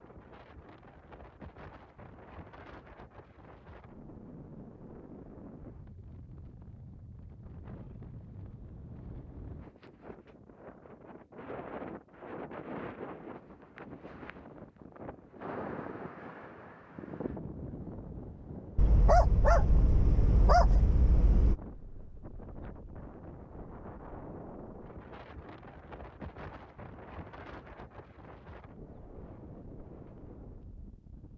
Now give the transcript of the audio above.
(no speech)